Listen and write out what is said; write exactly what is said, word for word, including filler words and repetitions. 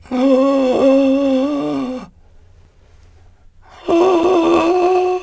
(no speech)